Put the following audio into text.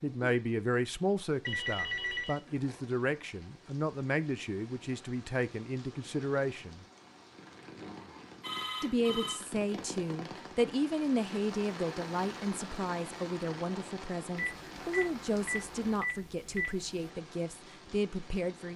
It may be a very small circumstance, but it is the direction and not the magnitude which is to be taken into consideration. To be able to say, too, that even in the heyday of their delight and surprise over their wonderful presents, the little Josephs did not forget to appreciate the gifts they had prepared for